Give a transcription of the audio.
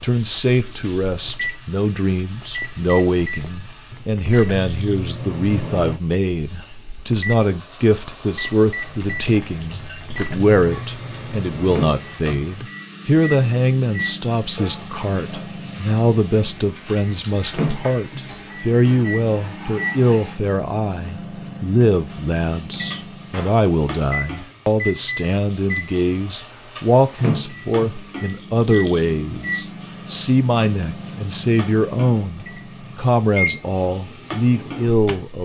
Turn safe to rest, no dreams, no waking. And here, man, here's the wreath I've made. 'Tis not a gift that's worth the taking, but wear it, and it will not fade. Here the hangman stops his cart. Now the best of friends must part. Fare you well, for ill fare I. Live, lads, and I will die. All that stand and gaze, walk henceforth in other ways. See my neck, and save your own. Comrades all, leave ill